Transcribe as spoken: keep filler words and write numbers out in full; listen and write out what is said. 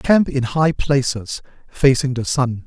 Camp in high places facing the sun.